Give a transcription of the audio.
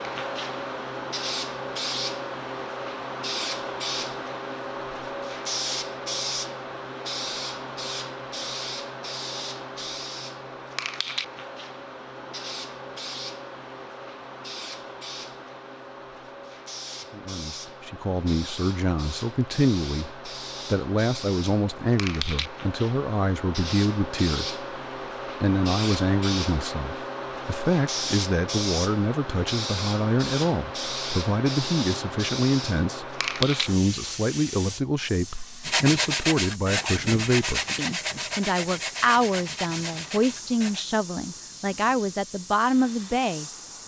She called me Sir John so continually that at last I was almost angry with her, until her eyes were bedewed with tears, and then I was angry with myself. The fact is that the water never touches the hot iron at all, provided the heat is sufficiently intense, but assumes a slightly elliptical shape and is supported by a cushion of vapor. And I worked hours down there, hoisting and shoveling, like I was at the bottom of the bay.